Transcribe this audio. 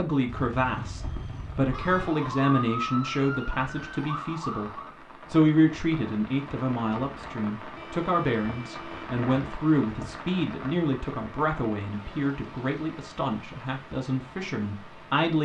ugly crevasse, but a careful examination showed the passage to be feasible, so we retreated 1/8 of a mile upstream, took our bearings, and went through with a speed that nearly took our breath away and appeared to greatly astonish a half-dozen fishermen idly